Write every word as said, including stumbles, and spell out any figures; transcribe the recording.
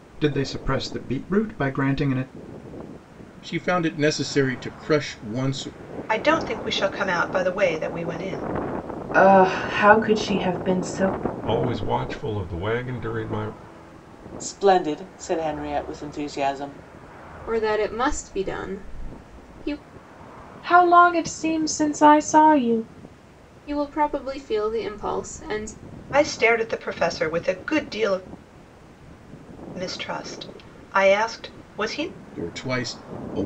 Did they suppress the beetroot by granting an... She found it necessary to crush once. I don't think we shall come out by the way that we went in. Uh, how could she have been so... Always watchful of the wagon during my... Splendid, said Henriette with enthusiasm. Or that it must be done. You... How long it seems since I saw you. You will probably feel the impulse, and... I stared at the professor with a good deal of mistrust. I asked, was he... Or twice. Oh,